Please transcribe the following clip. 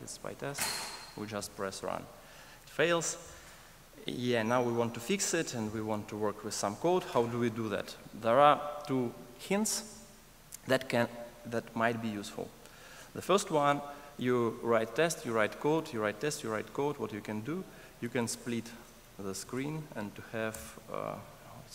this PyTest. We just press run. It fails. Yeah, now we want to fix it, and we want to work with some code. How do we do that? There are two hints that might be useful. The first one, you write test, you write code, you write test, you write code. What you can do, you can split the screen and to have